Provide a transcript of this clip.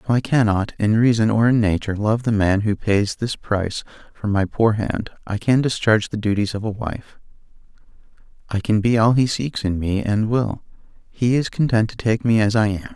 I cannot, in reason or in nature, love the man who pays this price for my poor hand. I can discharge the duties of a wife. I can be all he seeks in me, and will. He is content to take me as I am.